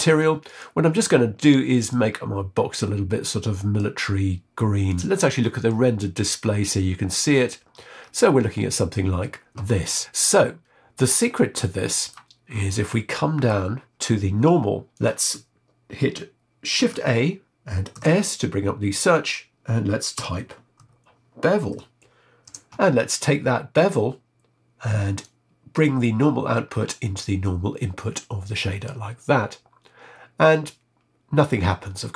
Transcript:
material. What I'm just going to do is make my box a little bit sort of military green. So let's actually look at the rendered display so you can see it. So we're looking at something like this. So the secret to this is if we come down to the normal, let's hit Shift A and S to bring up the search, and let's type bevel. And let's take that bevel and bring the normal output into the normal input of the shader like that. And nothing happens, of